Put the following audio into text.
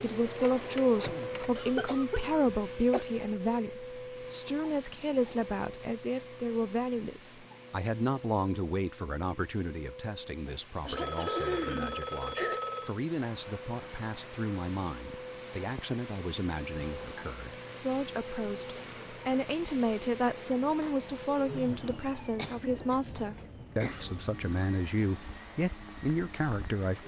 It was full of jewels of incomparable beauty and value, strewn as carelessly about as if they were valueless. I had not long to wait for an opportunity of testing this property also of the magic watch, for even as the thought passed through my mind, the accident I was imagining occurred. George approached, and intimated that Sir Norman was to follow him to the presence of his master. That's of such a man as you, yet in your character I